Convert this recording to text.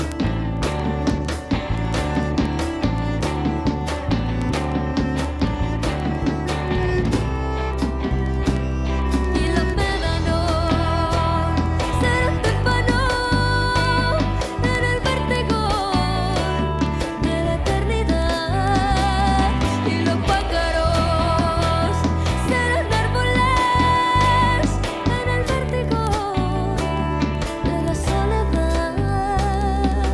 (no speech)